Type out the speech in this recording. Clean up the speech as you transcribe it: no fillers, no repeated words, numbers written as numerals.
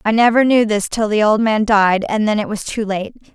I never knew this till the old man died, and then it was too late.